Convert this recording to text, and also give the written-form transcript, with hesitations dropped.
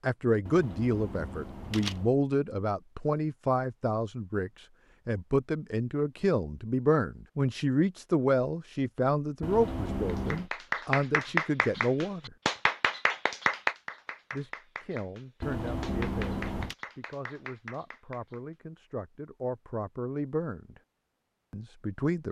After a good deal of effort, we molded about 25,000 bricks and put them into a kiln to be burned. When she reached the well, she found that the rope was broken and that she could get no water. This kiln turned out to be a failure because it was not properly constructed or properly burned. Between the